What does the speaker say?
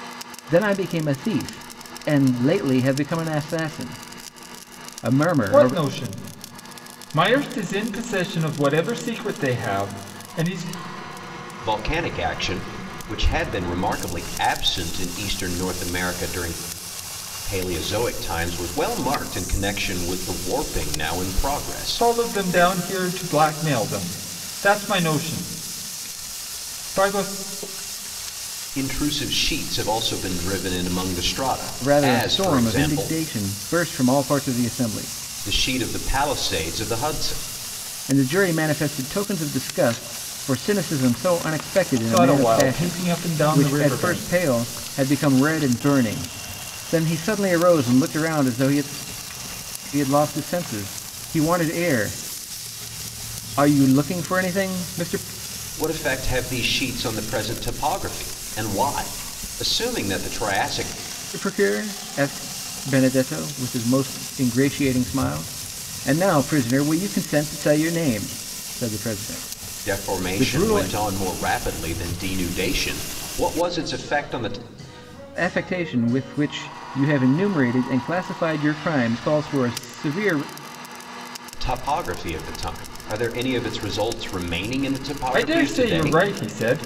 Then I became a thief, and lately have become an assassin. A murmur... What notion? Myers is in possession of whatever secret they have, and he's... Volcanic action, which had been remarkably absent in eastern North America during Paleozoic times, was well marked in connection with the warping now in progress. Followed them down here to blackmail them. That's my notion. Spargos... Intrusive sheets have also been driven in among the strata. Rather, a storm of indignation burst from all parts of the assembly. The sheet of the Palisades of the Hudson. And the jury manifested tokens of disgust for cynicism so unexpected in a man of passion, up and down which at first pale had become red and burning. Then he suddenly arose and looked around as though he had lost his senses. He wanted air. Are you looking for anything, Mr. What effect have these sheets on the present topography? And why? Assuming that the Triassic... The Procureur asked Benedetto with his most ingratiating smile. And now, prisoner, will you consent to say your name? Said the President. Deformation went on more rapidly than denudation. What was its effect on the... Affectation with which you have enumerated and classified your crimes calls for a severe... Topography of the time. Are there any of its results remaining in the topography today? I dare say you're right, he said.